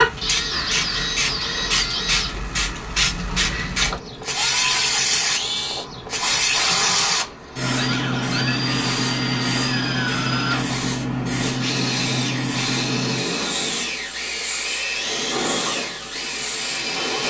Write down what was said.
(no speech)